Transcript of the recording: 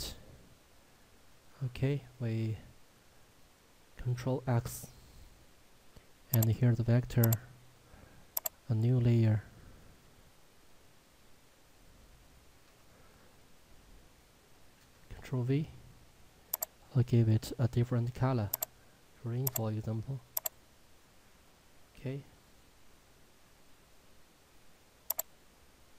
it. Okay, we Control X, and here's the vector, a new layer. Control V. I'll give it a different color, green for example. Okay.